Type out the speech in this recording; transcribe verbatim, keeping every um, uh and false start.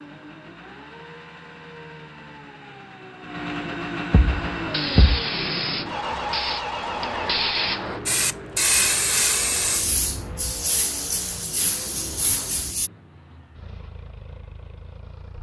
(no speech)